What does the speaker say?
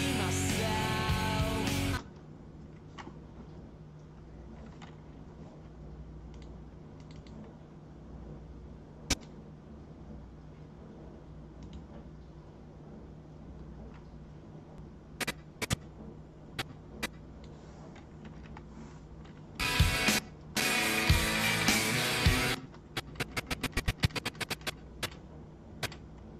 (no speech)